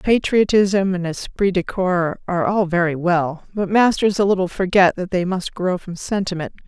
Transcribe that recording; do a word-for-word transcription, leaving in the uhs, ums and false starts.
Patriotism and esprit de corps are all very well, but masters a little forget that they must grow from sentiment.